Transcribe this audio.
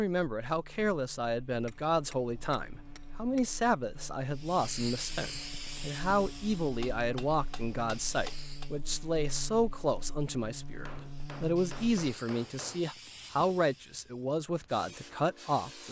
remembered how careless I had been of God's holy time, how many Sabbaths I had lost and misspent, and how evilly I had walked in God's sight, which lay so close unto my spirit, that it was easy for me to see how righteous it was with God to cut off the